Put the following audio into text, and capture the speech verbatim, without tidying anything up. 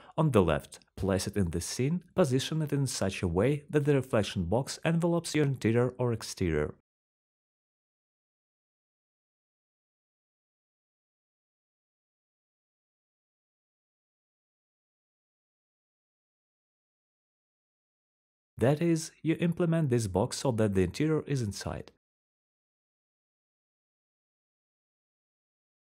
On the left, place it in the scene, position it in such a way that the reflection box envelopes your interior or exterior. That is, you implement this box so that the interior is inside.